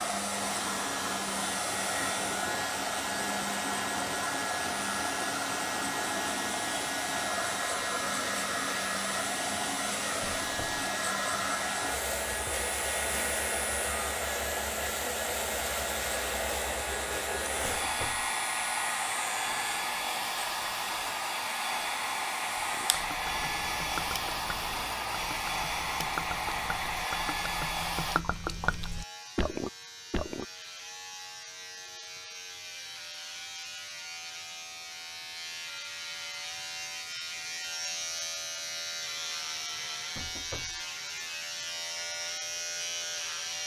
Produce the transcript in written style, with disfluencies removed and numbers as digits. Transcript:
(no speech)